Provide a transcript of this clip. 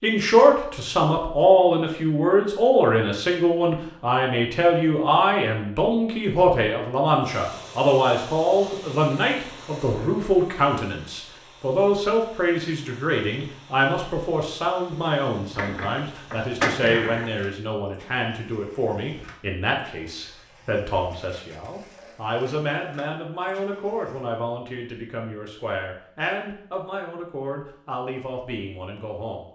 In short, to sum up all in a few words, or in a single one, I may tell you I am Don Quixote of La Mancha, otherwise called the Knight of the Rueful Countenance. For though self-praise is degrading, I must perforce sound my own sometimes, that is to say, when there is no one at hand to do it for me. In that case, said Tom Cecial, I was a madman of my own accord when I volunteered to become your squire, and, of my own accord, I'll leave off being one and go home.